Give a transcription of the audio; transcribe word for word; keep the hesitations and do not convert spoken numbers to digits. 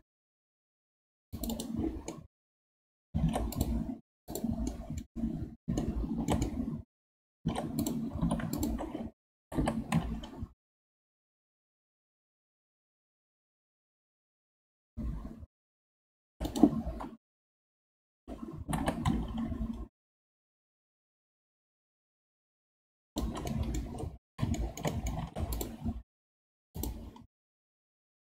(no speech)